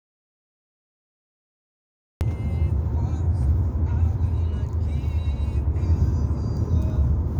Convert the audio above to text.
(no speech)